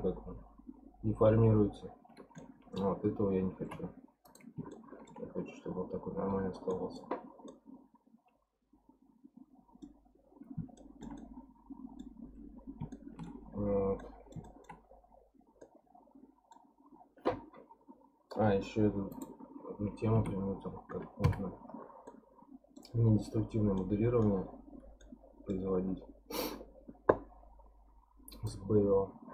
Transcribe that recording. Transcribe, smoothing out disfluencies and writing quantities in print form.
как он не формируется. Вот этого я не хочу. Я хочу, чтобы вот такой нормально оставался. Вот. А, еще одну тему применить, как можно недеструктивное моделирование производить с Bevel.